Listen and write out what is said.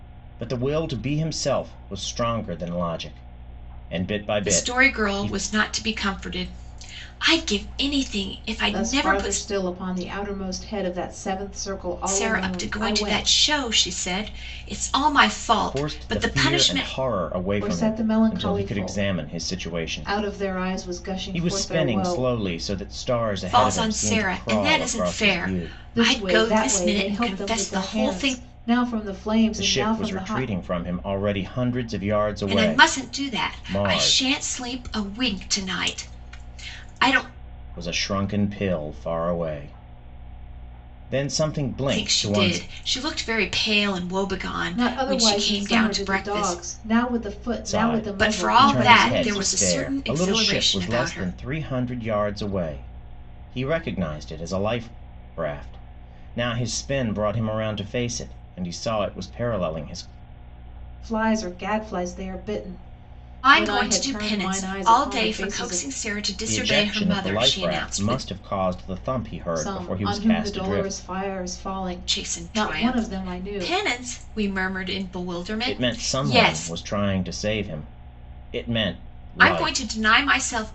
But the will to be himself was stronger than logic. And bit by bit... The Story Girl was not to be comforted. I'd give anything if I'd never put... still upon the outermost head of that seventh circle all Sarah alone, up to going to that show, she said. It's all my fault, but the punishment... and horror away from him until he could examine his situation. Out of their eyes was gushing he was spinning slowly so that stars ahead of him seemed to crawl and that isn't fair. I'd go this minute and confess the whole thing. Now from the flames the ship was retreating from him already hundreds of yards away. And I mustn't do that. Mars, I shan't sleep a wink tonight. I don't... was a shrunken pill far away. Then something blinked. I think she did. She looked very pale and woebegone when she came down to breakfast. Now with the foot, now with the muzzle. But for all that, there was a certain exhilaration about her. A little ship was less than 300 yards away. He recognized it as a life raft. Now his spin brought him around to face it, and he saw it was paralleling his... Flies or gadflies, they are bitten. I'm going to do penance all day for coaxing Sarah to disobey her mother, she announced. Must have caused the thump he heard before he was cast adrift. Fire is falling. Chastened triumph. Not one of them I knew. Penance, we murmured in bewilderment. It meant someone was trying to save him. It meant life. I'm going to deny myself